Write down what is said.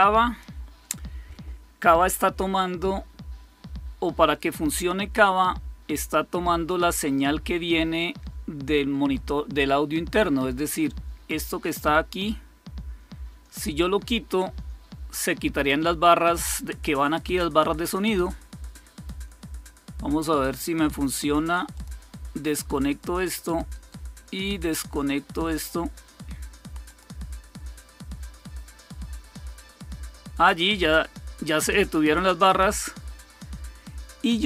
Kava está tomando, o para que funcione Kava, está tomando la señal que viene del monitor, del audio interno, es decir, esto que está aquí, si yo lo quito, se quitarían las barras que van aquí, las barras de sonido. Vamos a ver si me funciona. Desconecto esto y desconecto esto. Allí ya se detuvieron las barras.